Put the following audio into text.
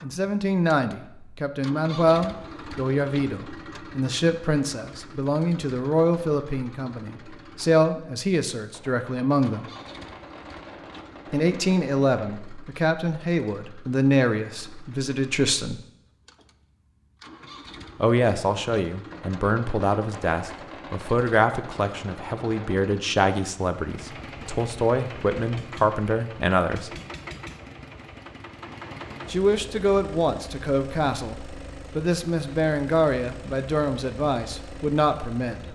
In 1790, Captain Manuel Doyavido and the ship Princess, belonging to the Royal Philippine Company, sailed, as he asserts, directly among them. In 1811, the Captain Haywood of the Nereus visited Tristan. "Oh yes, I'll show you," and Byrne pulled out of his desk a photographic collection of heavily bearded, shaggy celebrities: Tolstoy, Whitman, Carpenter, and others. She wished to go at once to Cove Castle, but this Miss Berengaria, by Durham's advice, would not permit.